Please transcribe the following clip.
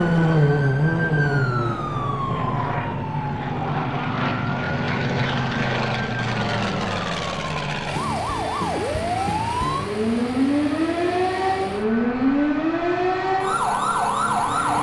(no speech)